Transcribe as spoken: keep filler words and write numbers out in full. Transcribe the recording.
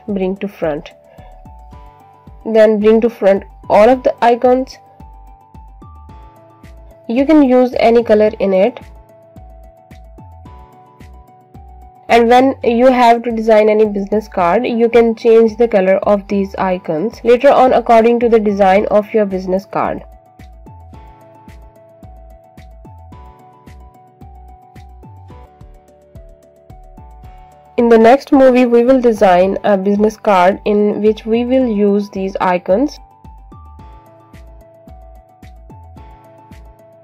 bring to front. Then bring to front all of the icons. You can use any color in it. And when you have to design any business card, you can change the color of these icons later on according to the design of your business card. In the next movie, we will design a business card in which we will use these icons.